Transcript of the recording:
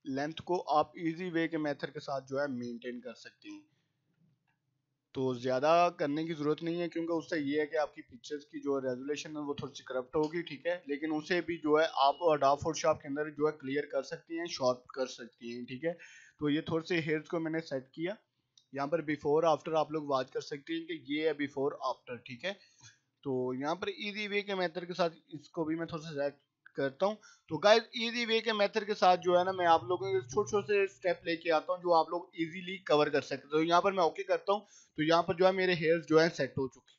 Length को आप easy way के मेथड के साथ जो है मेंटेन कर सकते हैं। तो ज़्यादा करने की ज़रूरत नहीं है, क्योंकि उससे ये है कि आपकी पिक्चर्स की जो रेजोल्यूशन है वो थोड़ी सी करप्ट होगी, ठीक है। लेकिन उसे भी जो है आप अडोब फोटोशॉप के अंदर जो है क्लियर कर सकती हैं, शॉर्प कर सकती हैं, ठीक है। तो ये थोड़े से हेयर्स को मैंने सेट किया। यहाँ पर बिफोर आफ्टर आप लोग वॉच कर सकते हैं कि ये है बिफोर आफ्टर, ठीक है। तो यहाँ पर इजी वे के मेथड के साथ इसको भी मैं थोड़ा सा सेट करता हूँ। तो गाइस इजी वे के मेथड के साथ जो है ना मैं आप लोगों के छोटे छोटे स्टेप लेके आता हूँ जो आप लोग इजीली कवर कर सकते हो। तो यहाँ पर मैं ओके करता हूँ, तो यहाँ पर जो है मेरे हेयर्स जो है सेट हो चुके हैं।